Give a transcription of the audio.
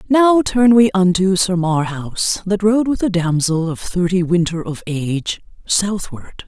Now turn we unto Sir Marhaus, that rode with a damsel of 30 winter of age, southward.